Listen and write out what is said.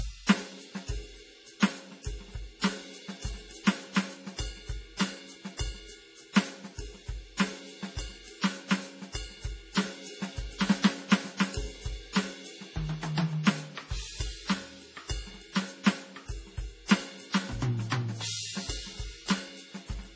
(no speech)